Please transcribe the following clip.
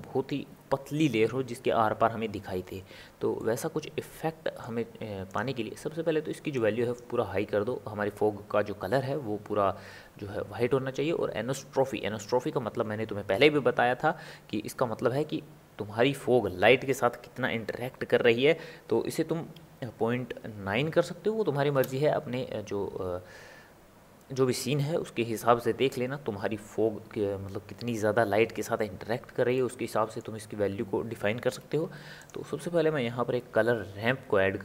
बहुत ही पतली लेयर हो जिसके आर पार हमें दिखाई दे। तो वैसा कुछ इफ़ेक्ट हमें पाने के लिए सबसे पहले तो इसकी जो वैल्यू है पूरा हाई कर दो। हमारी फॉग का जो कलर है वो पूरा जो है वाइट होना चाहिए। और एनोस्ट्रॉफी का मतलब मैंने तुम्हें पहले भी बताया था कि इसका मतलब है कि तुम्हारी फॉग लाइट के साथ कितना इंटरेक्ट कर रही है। तो इसे तुम 0.9 कर सकते हो, वो तुम्हारी मर्ज़ी है। अपने जो भी सीन है उसके हिसाब से देख लेना तुम्हारी फॉग मतलब कितनी ज़्यादा लाइट के साथ इंटरेक्ट कर रही है, उसके हिसाब से तुम इसकी वैल्यू को डिफ़ाइन कर सकते हो। तो सबसे पहले मैं यहाँ पर एक कलर रैंप को ऐड